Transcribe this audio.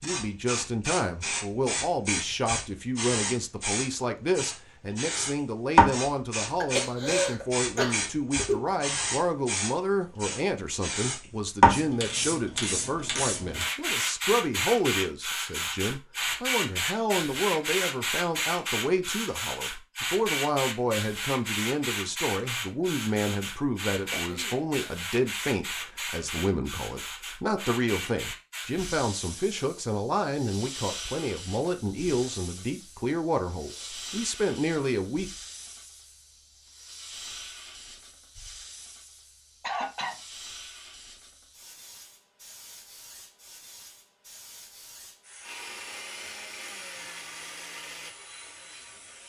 You'll be just in time, or we'll all be shocked if you run against the police like this, and next thing to lay them onto the hollow by making for it when you're too weak to ride. Warrigal's mother, or aunt or something, was the gin that showed it to the first white men. What a scrubby hole it is, said Jim. I wonder how in the world they ever found out the way to the hollow. Before the wild boy had come to the end of his story, the wounded man had proved that it was only a dead faint, as the women call it, not the real thing. Jim found some fish hooks and a line, and we caught plenty of mullet and eels in the deep, clear water holes. We spent nearly a week.